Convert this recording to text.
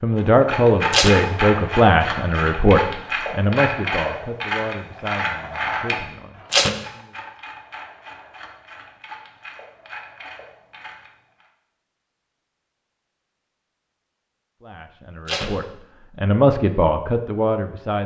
From the dark hull of the brig broke a flash and a report, and a musket ball cut the water beside them on the turpentine. Flash and a report, and a musket ball cut the water beside